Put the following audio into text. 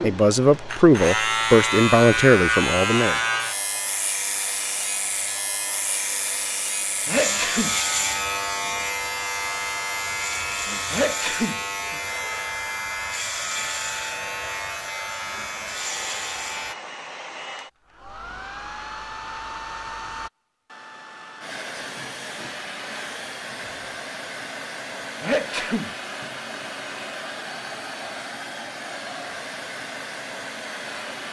A buzz of approval burst involuntarily from all the men.